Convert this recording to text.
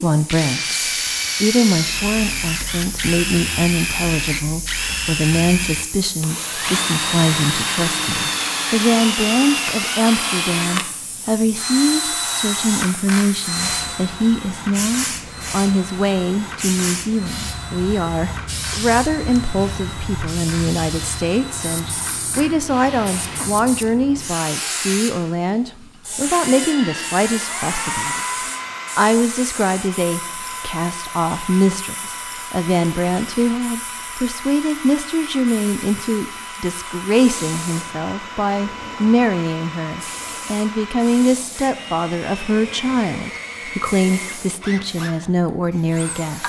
one branch. Either my foreign accent made me unintelligible, or the man's suspicion disinclined him to trust me. The Van Brandt of Amsterdam have received certain information that he is now on his way to New Zealand. We are rather impulsive people in the United States, and we decide on long journeys by sea or land without making the slightest fuss about it. I was described as a cast-off mistress of Van Brandt who had persuaded Mr. Germain into disgracing himself by marrying her and becoming the stepfather of her child, who claimed distinction as no ordinary guest.